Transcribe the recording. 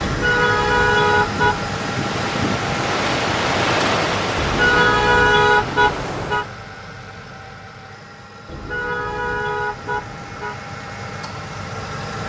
(no speech)